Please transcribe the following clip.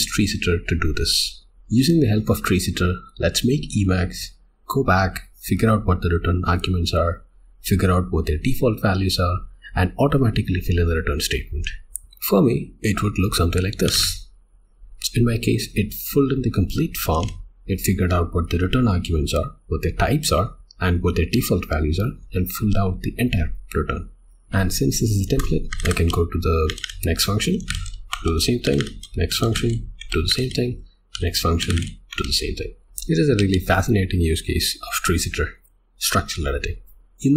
TreeSitter to do this. Using the help of TreeSitter, let's make Emacs, go back, figure out what the return arguments are, figure out what their default values are, and automatically fill in the return statement. For me, it would look something like this. In my case, it filled in the complete form, it figured out what the return arguments are, what their types are, and what their default values are, and filled out the entire return. And since this is a template, I can go to the next function, do the same thing, next function, do the same thing, next function, do the same thing. It is a really fascinating use case of TreeSitter, structural editing.